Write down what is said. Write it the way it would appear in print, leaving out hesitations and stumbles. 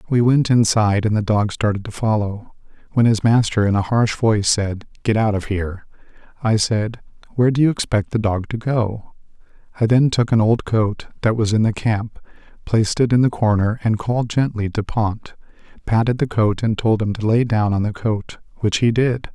We went inside and the dog started to follow. When his master in a harsh voice said, "Get out of here," I said, "Where do you expect the dog to go?" I then took an old coat that was in the camp, placed it in the corner, and called gently to Pont, patted the coat and told him to lay down on the coat, which he did.